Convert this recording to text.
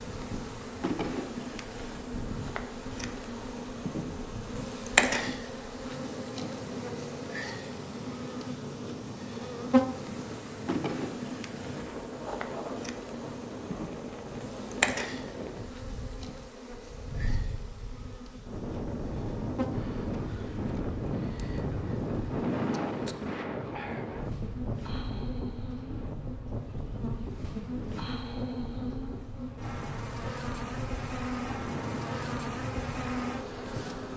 (no speech)